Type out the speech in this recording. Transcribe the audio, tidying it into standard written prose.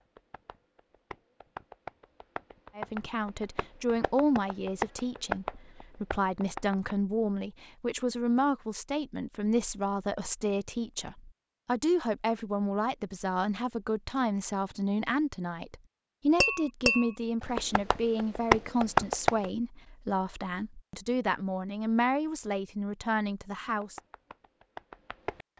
I have encountered during all my years of teaching," replied Miss Duncan warmly, which was a remarkable statement from this rather austere teacher. "I do hope everyone will like the bazaar and have a good time this afternoon and to night." "He never did give me the impression of being a very constant swain," laughed Anne. To do that morning, and Mary was late in returning to the house.